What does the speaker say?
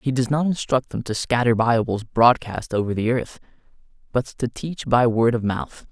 He does not instruct them to scatter Bibles broadcast over the earth, but to teach by word of mouth.